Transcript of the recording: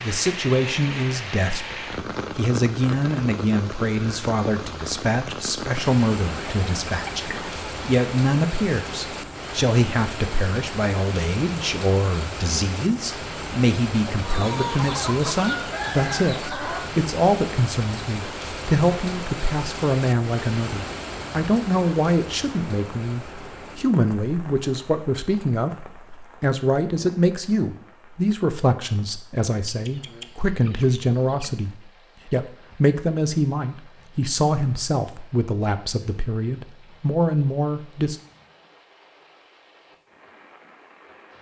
The situation is desperate. He has again and again prayed his father to dispatch a special murderer to dispatch him, yet none appears. Shall he have to perish by old age or disease? May he be compelled to commit suicide? That's it. It's all that concerns me, to help you to pass for a man like another. I don't know why it shouldn't make me, humanly, which is what we're speaking of, as right as it makes you. These reflections, as I say, quickened his generosity. Yet, make them as he might, he saw himself, with the lapse of the period, more and more